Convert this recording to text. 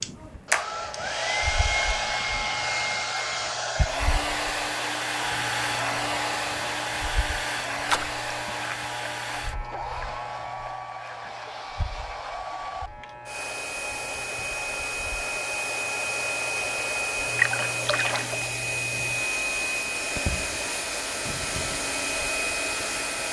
(no speech)